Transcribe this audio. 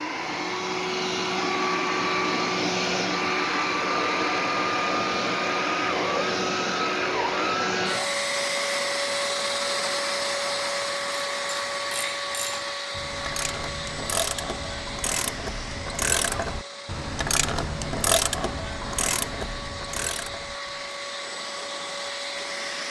(no speech)